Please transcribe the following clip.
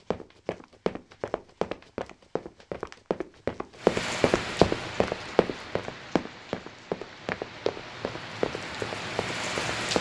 (no speech)